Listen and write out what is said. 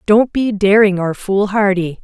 Don't be daring or foolhardy.